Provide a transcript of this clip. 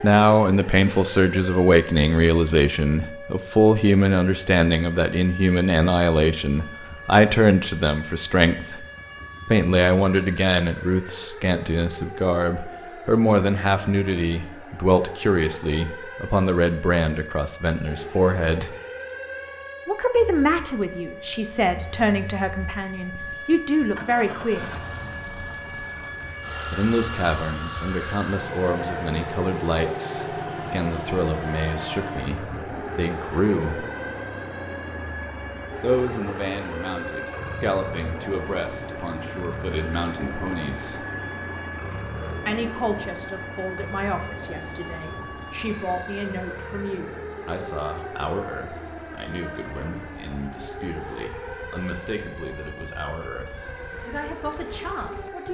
Now, in the painful surges of awakening realization, of full human understanding of that inhuman annihilation, I turned to them for strength. Faintly I wondered again at Ruth's scantiness of garb, her more than half nudity, dwelt curiously upon the red brand across Ventnor's forehead. "What could be the matter with you?" she said, turning to her companion. "You do look very queer." In those caverns, under countless orbs of many-colored lights, again the thrill of amaze shook me. They grew. Those in the van were mounted, galloping two abreast upon sure-footed mountain ponies. "Annie Colchester called at my office yesterday. She brought me a note from you." I saw Our Earth. I knew, Goodwin, indisputably, unmistakably, that it was Our Earth. "And I have got a chance. What do